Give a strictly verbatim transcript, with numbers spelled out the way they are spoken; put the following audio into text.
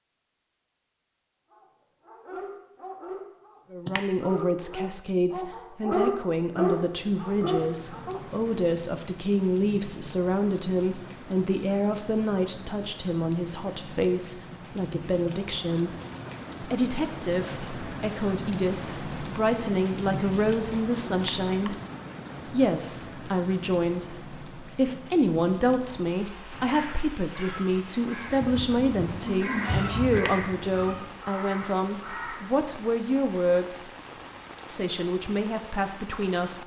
Running over its cascades and echoing under the two bridges. Odors of decaying leaves surrounded him, and the air of the night touched him on his hot face like a benediction. "A detective!" echoed Edith, brightening like a rose in the sunshine. "Yes," I rejoined. "If any one doubts me, I have papers with me to establish my identity. And you, Uncle Joe," I went on, "what were your words?" "Conversation which may have passed between us.